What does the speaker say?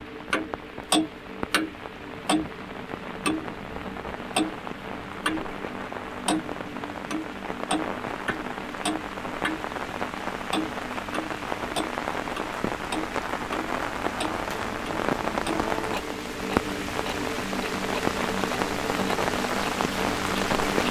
(no speech)